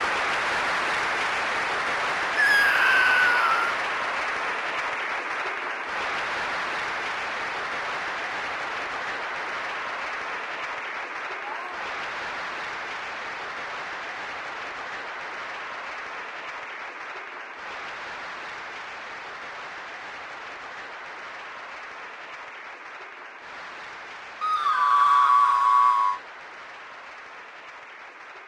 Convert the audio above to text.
(no speech)